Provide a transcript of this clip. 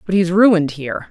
But he's ruined here.